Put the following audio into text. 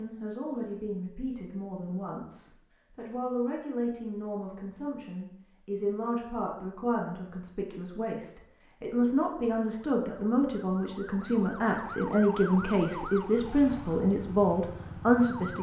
has already been repeated more than once, that while the regulating norm of consumption is in large part the requirement of conspicuous waste, it must not be understood that the motive on which the consumer acts in any given case is this principle in its bald, unsophisticated